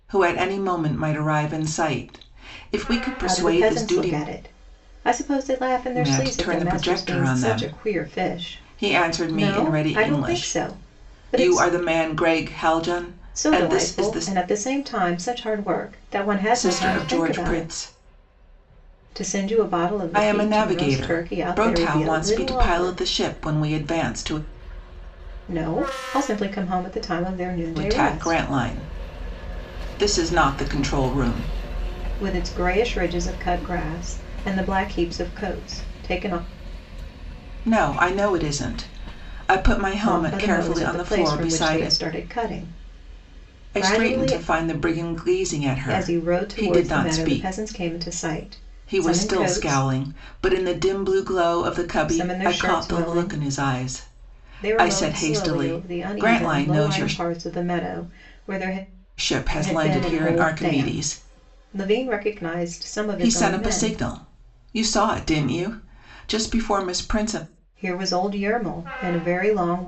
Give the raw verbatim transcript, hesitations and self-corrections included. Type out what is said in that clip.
who at any moment might arrive in sight. If we could persuade this duty... Look at it? I suppose they laugh in their sleeves at their master's being such a queer fish. He answered me no, in ready I English. I don't think so. But you are the man Gregg Haljan? So and this is the... and at the same time such hard work that one has no time to think about Prince. It. To send you a bottle of I am a navigator. Turkey out Brotow wants me to pilot awkward. the ship when we advance to... No, I'll simply come home at the time of their noonday rest. Attack Grantline. This is not the control room. With its grayish ridges of cut grass and the black heaps of coats taken off. No, I know it isn't. I put my helmet carefully on the, the floor beside it. Started cutting. I straightened to find the brigand gazing at her. As he rode towards he did not the meadow, speak. The peasants came into sight. He was Some still coats, scowling, but in the dim blue glow of the cubby, I caught the willing. look in his eyes. I said hastily, Grantline knows your parts of the meadow where their ship has landed here in Archimedes. Levine recognized some of his He sent up men. a signal. You saw it, didn't you? Just before Miss Prince... Here was old Yermil in a very long